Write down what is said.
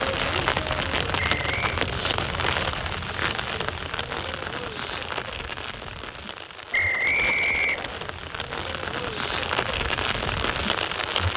(no speech)